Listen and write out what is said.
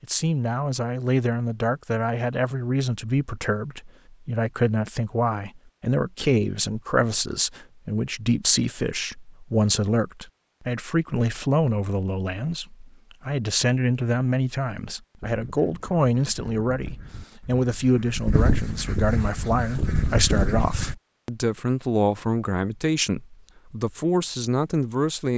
It seemed now, as I lay there in the dark, that I had every reason to be perturbed, yet I could not think why. And there were caves and crevices in which deep sea fish once had lurked. I had frequently flown over the lowlands. I had descended into them many times. I had a gold coin instantly ready, and with a few additional directions regarding my flyer, I started off. Different law from gravitation. The force is not inversely